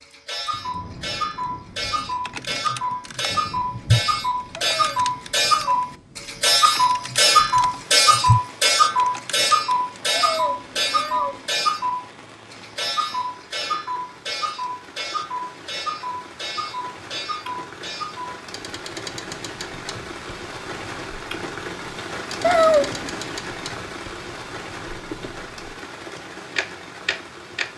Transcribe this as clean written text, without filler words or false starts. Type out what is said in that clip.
(no speech)